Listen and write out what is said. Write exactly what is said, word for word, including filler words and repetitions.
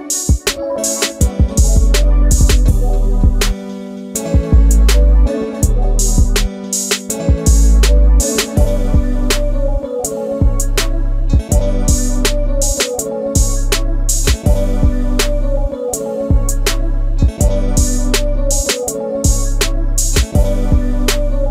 (no speech)